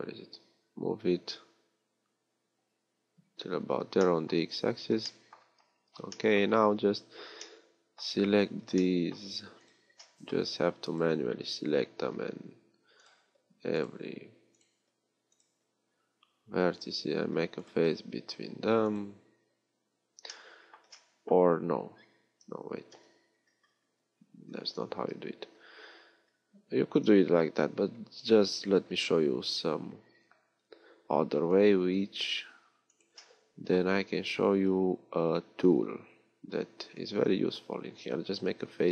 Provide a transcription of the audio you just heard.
what is it, move it till about there on the x-axis. Okay, now just select these, just have to manually select them, and every vertex I make a face between them, or no wait, that's not how you do it. You could do it like that, but just let me show you some other way, which then I can show you a tool that is very useful in here. Just make a face